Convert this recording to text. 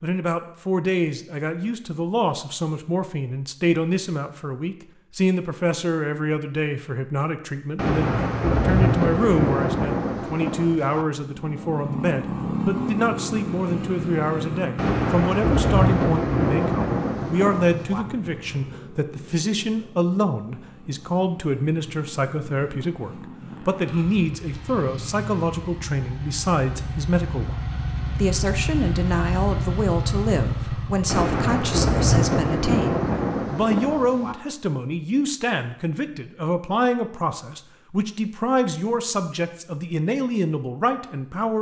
But in about 4 days, I got used to the loss of so much morphine and stayed on this amount for a week, seeing the professor every other day for hypnotic treatment, and then I turned into my room where I spent 22 hours of the 24 on the bed, but did not sleep more than 2 or 3 hours a day. From whatever starting point we may come, we are led to the conviction that the physician alone is called to administer psychotherapeutic work, but that he needs a thorough psychological training besides his medical one. The assertion and denial of the will to live when self-consciousness has been attained. By your own testimony, you stand convicted of applying a process which deprives your subjects of the inalienable right and power